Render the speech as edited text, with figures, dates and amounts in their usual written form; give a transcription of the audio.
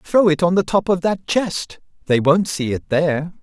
Throw it on the top of that chest. They won't see it there.